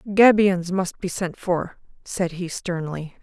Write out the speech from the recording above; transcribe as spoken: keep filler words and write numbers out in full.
"Gabions must be sent for," said he sternly.